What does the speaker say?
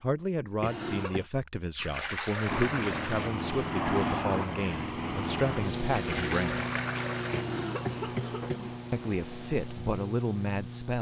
Hardly had Rod seen the effect of his shot before Mukubi was traveling swiftly toward the fallen game and strapping his pack as he ran. Exactly a fit, but a little mad spell.